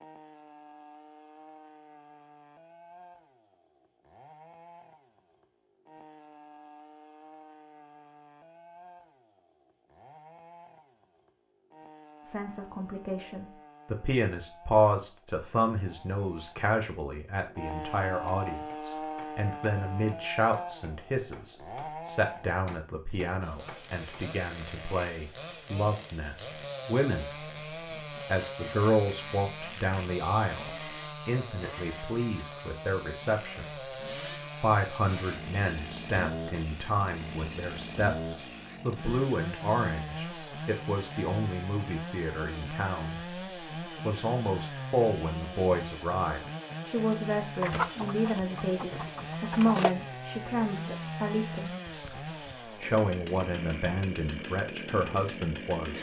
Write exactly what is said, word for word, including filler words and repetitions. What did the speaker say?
Sense of complication. The pianist paused to thumb his nose casually at the entire audience, and then amid shouts and hisses, sat down at the piano and began to play Love Nest, Women. As the girls walked down the aisle, infinitely pleased with their reception, five hundred men stamped in time with their steps, the blue and orange, it was the only movie theater in town, was almost full when the boys arrived. She was restless and even hesitated. At the moment, she turned a little, showing what an abandoned wretch her husband was